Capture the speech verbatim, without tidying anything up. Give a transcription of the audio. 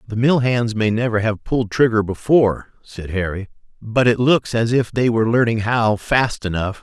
"The mill hands may never have pulled trigger before," said Harry, "but it looks as if they were learning how fast enough.